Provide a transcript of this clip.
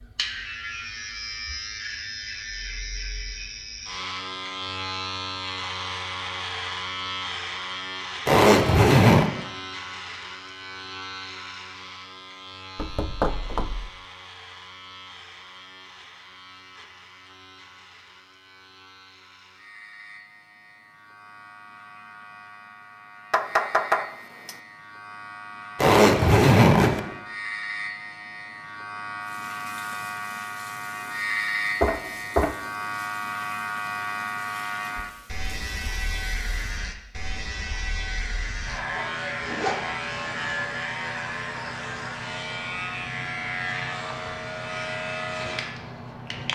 (no speech)